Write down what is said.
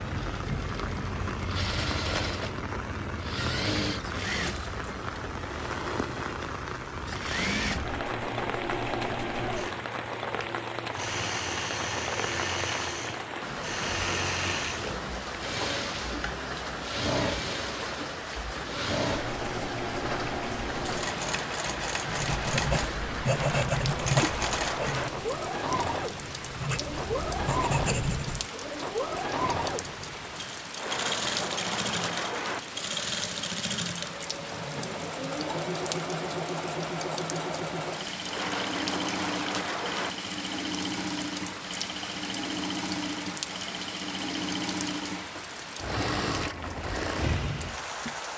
(no speech)